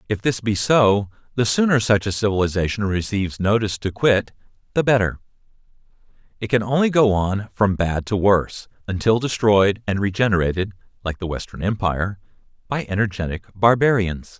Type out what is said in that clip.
If this be so, the sooner such a civilization receives notice to quit, the better. It can only go on from bad to worse until destroyed and regenerated, like the Western Empire, by energetic barbarians.